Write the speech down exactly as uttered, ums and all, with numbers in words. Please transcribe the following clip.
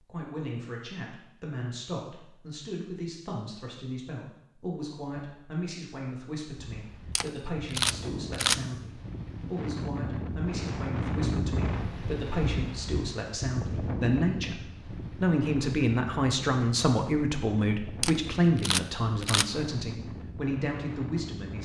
Quite willing for a chat, the man stopped and stood with his thumbs thrust in his belt. All was quiet, and Missus Weymouth whispered to me that the patient still slept soundly. All was quiet, and Missus Weymouth whispered to me that the patient still slept soundly. Then nature, knowing him to be in that high-strung and somewhat irritable mood which claimed him at times of uncertainty, when he doubted the wisdom of his